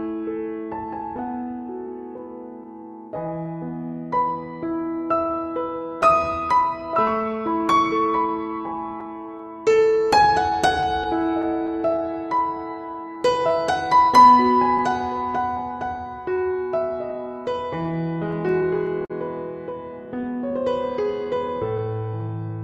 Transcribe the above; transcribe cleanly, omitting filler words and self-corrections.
(no speech)